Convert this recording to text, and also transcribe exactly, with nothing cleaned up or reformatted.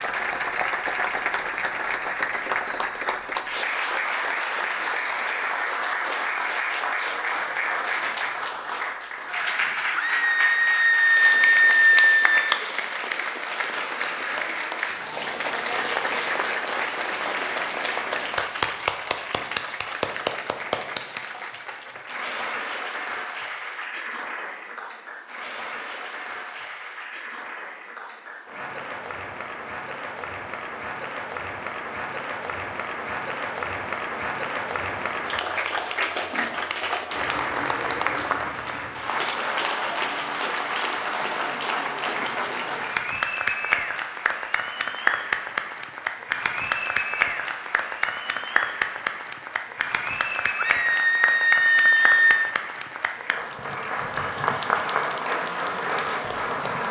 (no speech)